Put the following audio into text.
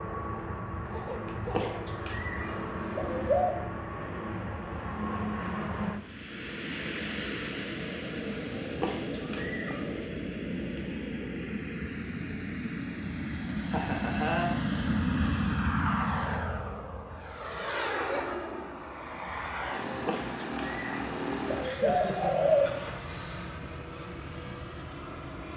(no speech)